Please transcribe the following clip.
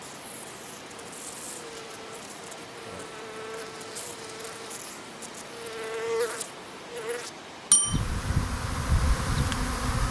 (no speech)